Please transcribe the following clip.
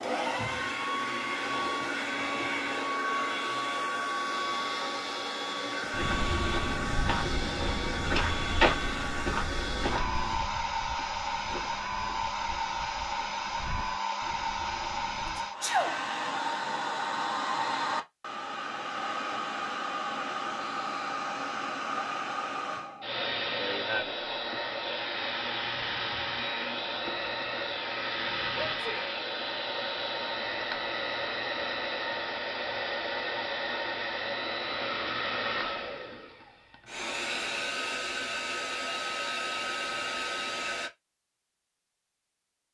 (no speech)